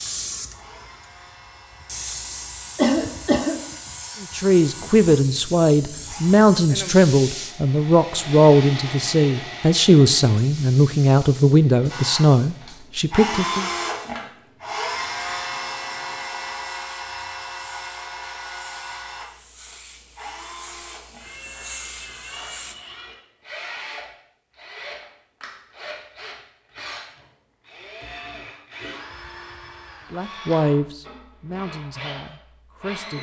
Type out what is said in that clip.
Trees quivered and swayed, mountains trembled, and the rocks rolled into the sea. As she was sewing and looking out of the window at the snow, she picked black waves, mountains high, crested